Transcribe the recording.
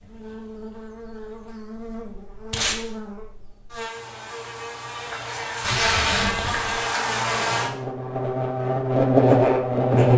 (no speech)